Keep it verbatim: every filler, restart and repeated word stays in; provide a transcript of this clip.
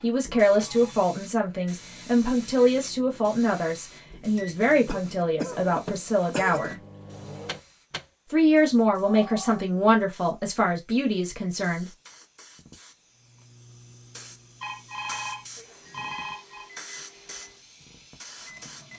He was careless to a fault in some things, and punctilious to a fault in others, and he was very punctilious about Priscilla Gower. Three years more will make her something wonderful as far as beauty is concerned.